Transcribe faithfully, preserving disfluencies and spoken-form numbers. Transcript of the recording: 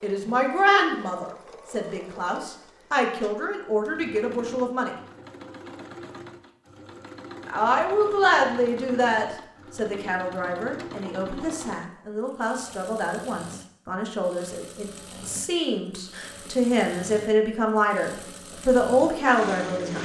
"It is my grandmother," said Big Klaus. "I killed her in order to get a bushel of money." "I will gladly do that," said the cattle driver, and he opened the sack, and Little Klaus struggled out at once. On his shoulders, it, it seemed to him as if it had become lighter, for the old cattle driver was not